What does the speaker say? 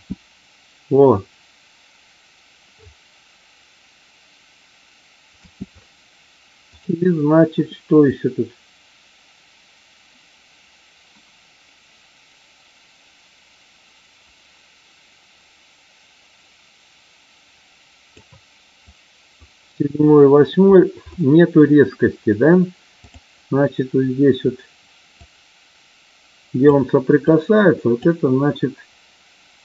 О! И значит, что еще тут? Седьмой, восьмой, нету резкости, да? Значит, вот здесь вот, где он соприкасается, вот это значит